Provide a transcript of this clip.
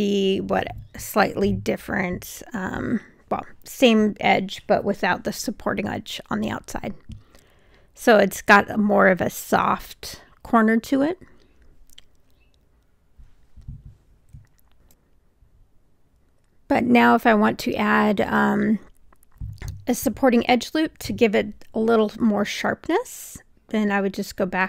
but slightly different, well, same edge, but without the supporting edge on the outside. So it's got more of a soft corner to it. But now if I want to add a supporting edge loop to give it a little more sharpness, then I would just go back